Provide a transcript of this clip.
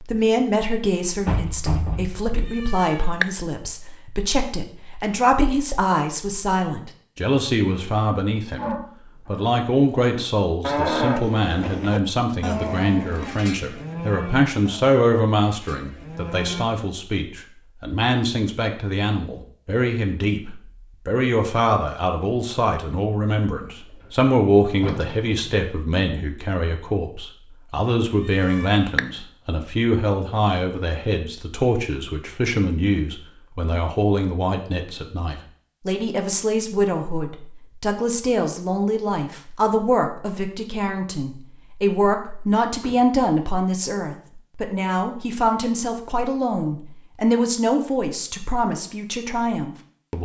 The man met her gaze for an instant, a flippant reply upon his lips, but checked it, and dropping his eyes was silent. Jealousy was far beneath him, but like all great souls this simple man had known something of the grandeur of friendship. There are passions so overmastering that they stifle speech, and man sinks back to the animal. Bury him deep. Bury your father out of all sight and all remembrance. Some were walking with the heavy step of men who carry a corpse. Others were bearing lanterns, and a few held high over their heads the torches which fishermen use when they are hauling the white nets at night. Lady Eversleigh's widowhood, Douglas Dale's lonely life, are the work of Victor Carrington, a work not to be undone upon this earth. But now he found himself quite alone, and there was no voice to promise future triumph.